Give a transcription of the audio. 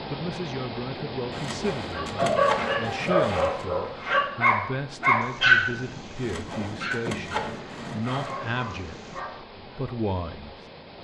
but Mrs. Yeobright had well considered it, and she and I thought how best to make her visit appear to Eustacia not abject, but wise.